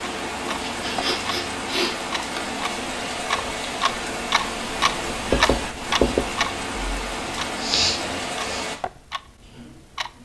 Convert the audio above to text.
(no speech)